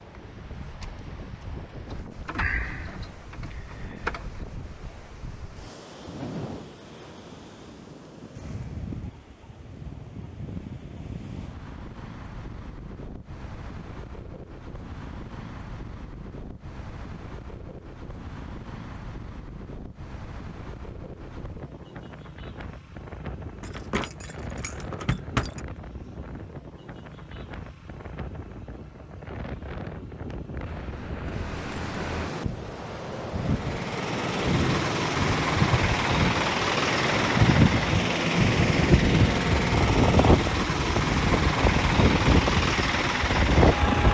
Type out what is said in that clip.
(no speech)